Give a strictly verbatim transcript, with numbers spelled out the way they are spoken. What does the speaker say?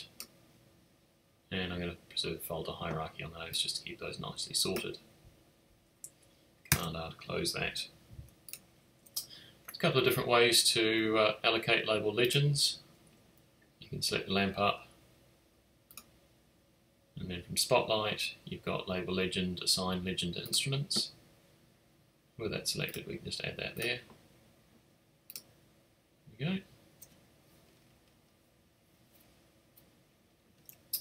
And I'm going to preserve folder hierarchy on those just to keep those nicely sorted. Command R to close that. There's a couple of different ways to uh, allocate label legends. You can select the lamp up, and then from Spotlight you've got label legend, assign legend to instruments. With that selected, we can just add that there. There we go.